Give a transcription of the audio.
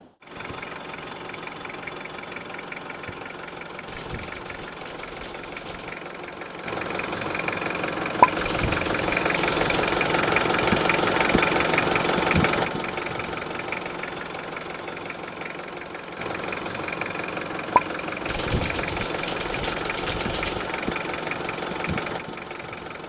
(no speech)